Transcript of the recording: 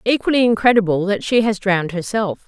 Equally incredible that she has drowned herself.